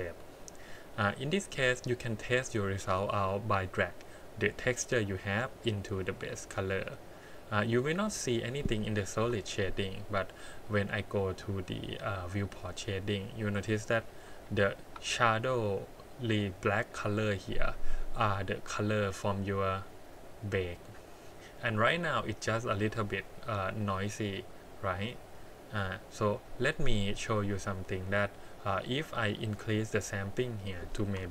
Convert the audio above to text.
In this case, you can test your result out by drag the texture you have into the base color. You will not see anything in the solid shading, but when I go to the viewport shading, you notice that the shadowly black color here are the color from your bake. And right now it's just a little bit noisy, right? So let me show you something that if I increase the sampling here to maybe